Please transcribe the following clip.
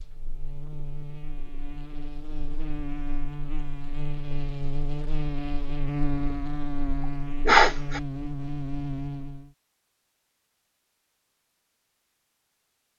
(no speech)